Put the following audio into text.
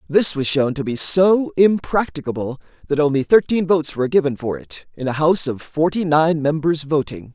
This was shown to be so impracticable that only 13 votes were given for it, in a House of 49 members voting.